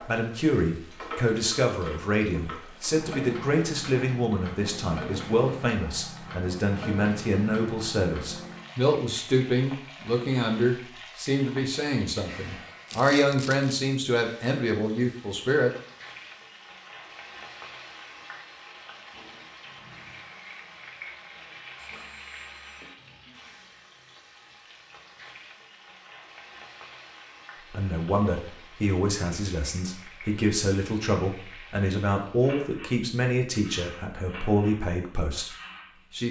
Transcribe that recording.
Madame Curie, co-discoverer of radium, said to be the greatest living woman of this type, is world famous and has done humanity a noble service. Milt was stooping, looking under, seemed to be saying something. Our young friend seems to have enviable youthful spirit. And no wonder, he always has his lessons, he gives her little trouble, and is about all that keeps many a teacher at her poorly paid post.